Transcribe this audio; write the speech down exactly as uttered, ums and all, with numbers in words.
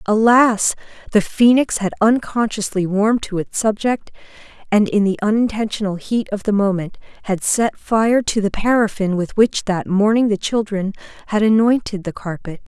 Alas, the phoenix had unconsciously warmed to its subject, and in the unintentional heat of the moment had set fire to the paraffin with which that morning the children had anointed the carpet.